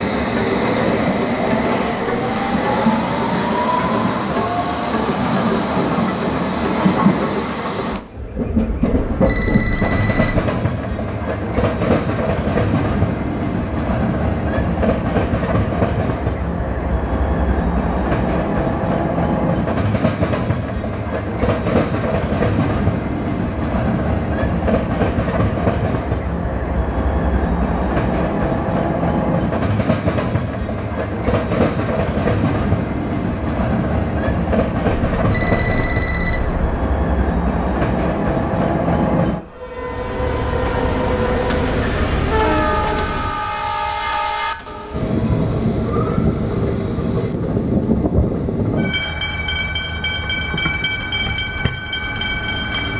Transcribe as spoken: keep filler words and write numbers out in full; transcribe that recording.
(no speech)